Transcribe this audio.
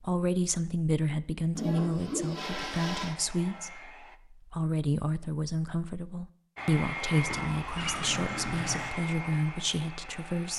Already something bitter had begun to mingle itself with the fountain of sweets. Already Arthur was uncomfortable. He walked hastily across the short space of pleasure ground which she had to traverse.